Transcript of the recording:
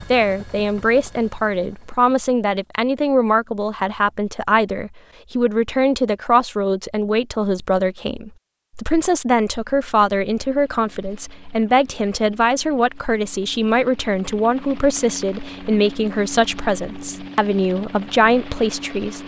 There, they embraced and parted, promising that if anything remarkable had happened to either, he would return to the crossroads and wait till his brother came. The princess then took her father into her confidence and begged him to advise her what courtesy she might return to one who persisted in making her such presents. Avenue of giant place trees,